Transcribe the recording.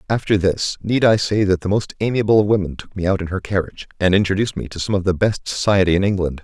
After this, need I say that the most amiable of women took me out in her carriage, and introduced me to some of the best society in England.